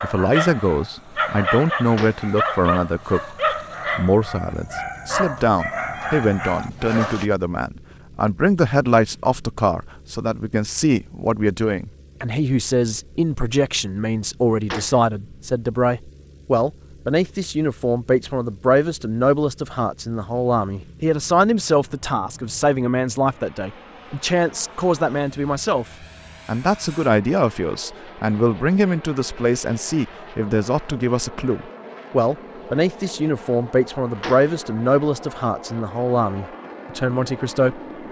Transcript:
If Eliza goes, I don't know where to look for another cook. More silence. "Slip down," he went on, turning to the other man, "and bring the headlights off the car so that we can see what we are doing." "And he who says 'in projection' means already decided," said Debray. "Well, beneath this uniform beats one of the bravest and noblest of hearts in the whole army. He had assigned himself the task of saving a man's life that day, and chance caused that man to be myself." "And that's a good idea of yours, and we'll bring him into this place and see if there's aught to give us a clue." "Well, beneath this uniform beats one of the bravest and noblest of hearts in the whole army," returned Monte Cristo.